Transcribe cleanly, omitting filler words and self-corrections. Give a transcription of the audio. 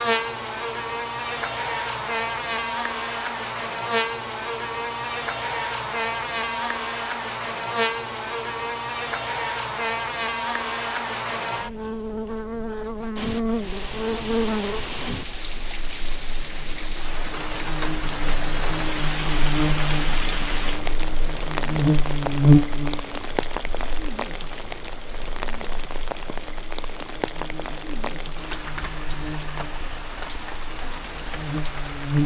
(no speech)